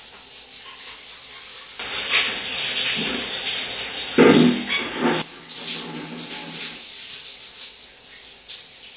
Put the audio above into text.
(no speech)